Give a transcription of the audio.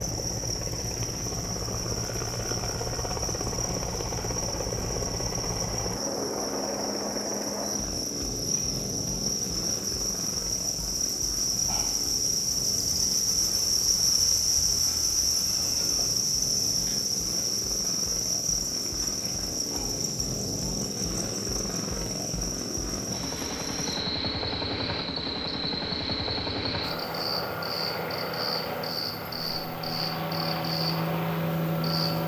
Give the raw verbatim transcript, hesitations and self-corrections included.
(no speech)